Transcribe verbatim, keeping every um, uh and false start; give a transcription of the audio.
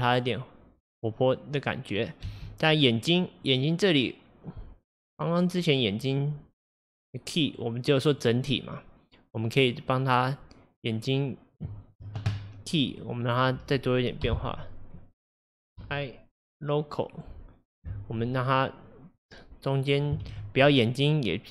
它有点活泼的感觉。在眼睛，眼睛这里，刚刚之前眼睛 key 我们只有说整体嘛，我们可以帮它眼睛 key， 我们让它再多一点变化。I local， 我们让它中间不要眼睛也